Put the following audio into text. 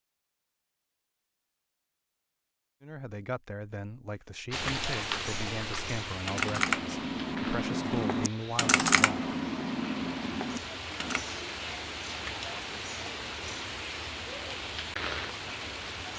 No sooner had they got there than, like the sheep and pigs, they began to scamper in all directions, the precious bull being the wildest of all.